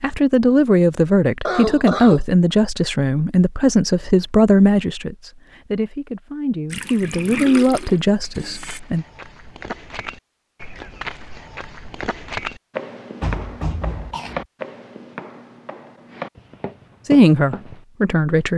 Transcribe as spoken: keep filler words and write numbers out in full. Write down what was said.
After the delivery of the verdict, he took an oath in the justice room in the presence of his brother magistrates that if he could find you, he would deliver you up to justice and... Seeing her, returned Richard.